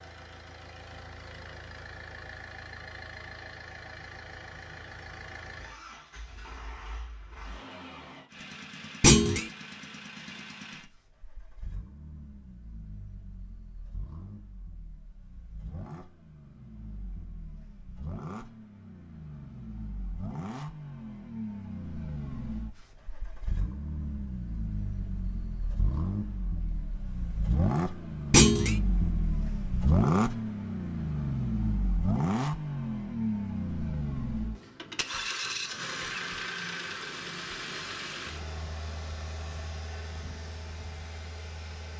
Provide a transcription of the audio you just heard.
(no speech)